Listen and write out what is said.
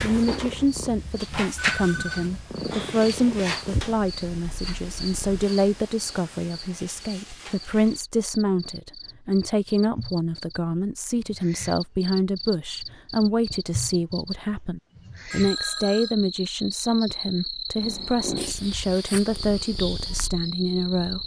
When the magician sent for the prince to come to him, the frozen breath replied to the messengers and so delayed the discovery of his escape. The prince dismounted and, taking up one of the garments, seated himself behind a bush and waited to see what would happen. The next day the magician summoned him to his presence and showed him the 30 daughters standing in a row.